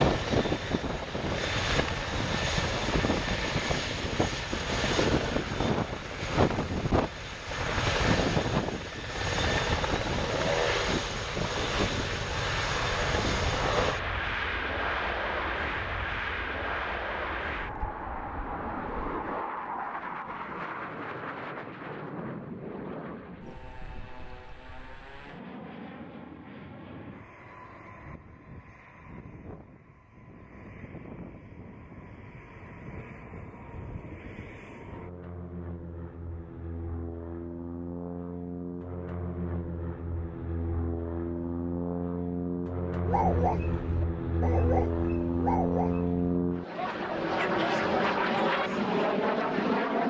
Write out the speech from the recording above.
(no speech)